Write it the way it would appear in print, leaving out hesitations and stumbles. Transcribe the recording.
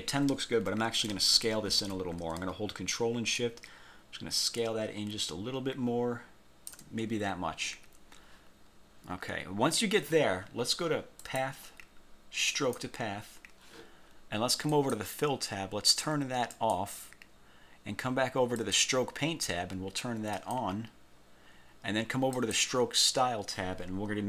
10 looks good, but I'm actually going to scale this in a little more. I'm going to hold Control and Shift. I'm just going to scale that in just a little bit more, maybe that much. Okay, once you get there, let's go to Path, Stroke to Path, and let's come over to the Fill tab. Let's turn that off, and come back over to the Stroke Paint tab, and we'll turn that on, and then come over to the Stroke Style tab, and we're going to